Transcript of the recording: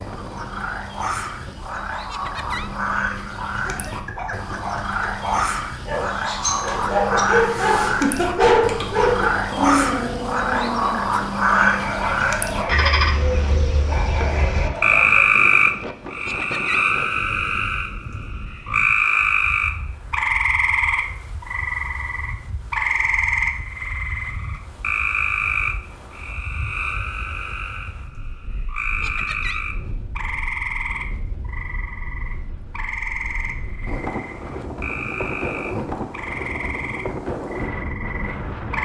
(no speech)